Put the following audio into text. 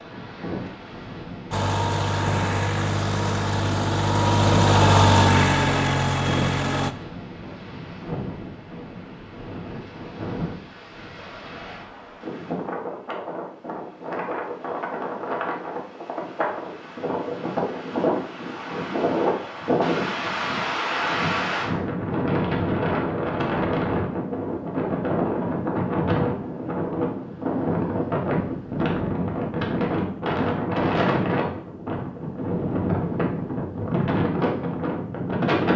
(no speech)